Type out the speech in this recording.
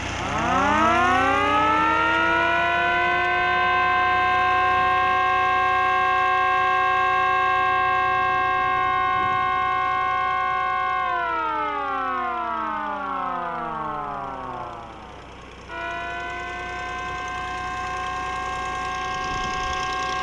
(no speech)